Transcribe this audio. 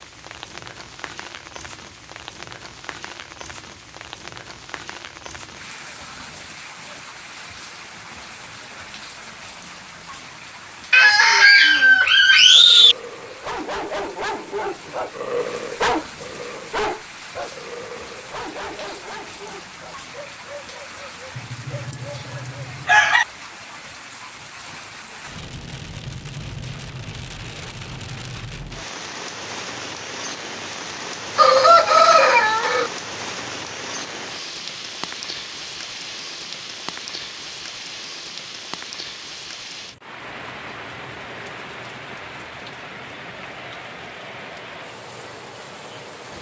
(no speech)